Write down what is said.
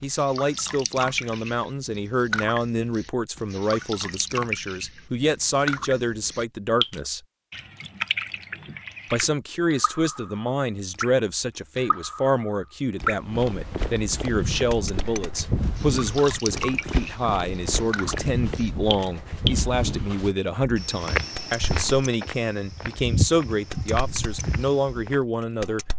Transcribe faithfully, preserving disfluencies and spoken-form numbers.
He saw lights still flashing on the mountains, and he heard now and then reports from the rifles of the skirmishers, who yet sought each other despite the darkness. By some curious twist of the mind, his dread of such a fate was far more acute at that moment than his fear of shells and bullets. Puss's horse was eight feet high, and his sword was ten feet long. He slashed at me with it a hundred times. The crash of so many cannon became so great that the officers could no longer hear one another